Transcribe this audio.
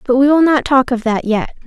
But we will not talk of that yet.